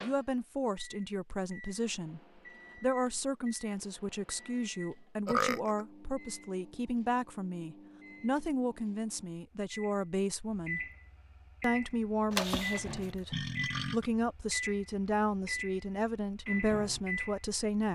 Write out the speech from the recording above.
You have been forced into your present position. There are circumstances which excuse you and which you are purposefully keeping back from me. Nothing will convince me that you are a base woman. Thanked me warmly and hesitated, looking up the street and down the street in evident embarrassment what to say next.